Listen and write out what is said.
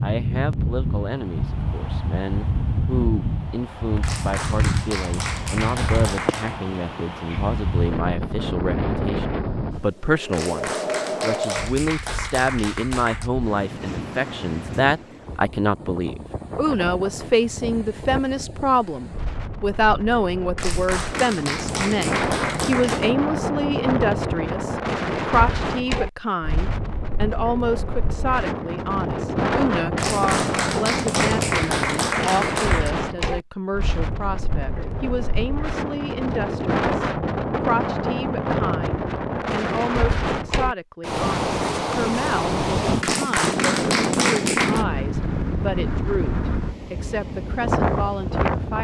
I have political enemies, of course, men who, influenced by party feelings, are not above attacking methods and possibly my official reputation, but personal ones, such as willing to stab me in my home life and affections. That I cannot believe. Una was facing the feminist problem without knowing what the word feminist meant. He was aimlessly industrious, crotchety but kind, and almost quixotically honest. Una crossed blessed naturalism off the list as a commercial prospect. He was aimlessly industrious, crotchety but kind, and almost quixotically honest. Her mouth was kind as her eyes, but it drooped, except the Crescent Volunteer Fire